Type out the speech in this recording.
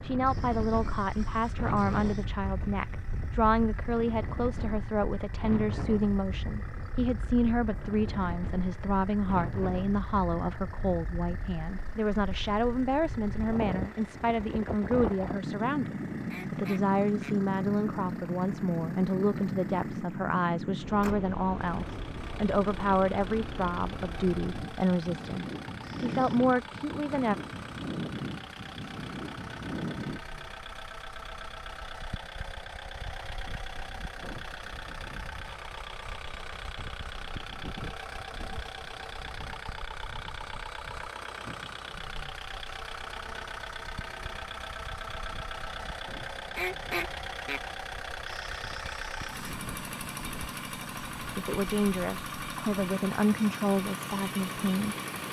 She knelt by the little cot and passed her arm under the child's neck, drawing the curly head close to her throat with a tender, soothing motion. He had seen her but 3 times, and his throbbing heart lay in the hollow of her cold, white hand. There was not a shadow of embarrassment in her manner, in spite of the incongruity of her surroundings. The desire to see Magdalen Crawford once more and to look into the depths of her eyes was stronger than all else, and overpowered every throb of duty and resistance. He felt more acutely than ever if it were dangerous, quivered with an uncontrollable spasm of pain.